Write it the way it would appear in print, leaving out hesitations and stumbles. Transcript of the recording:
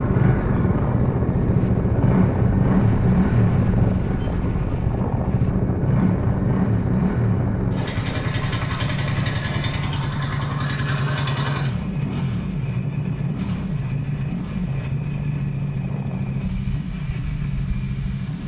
(no speech)